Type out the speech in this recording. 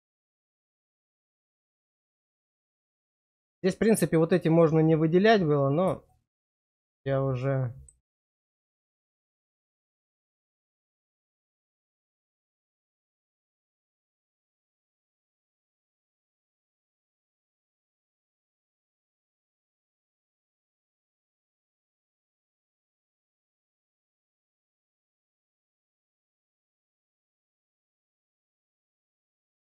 Здесь, в принципе, вот эти можно не выделять было, но я уже...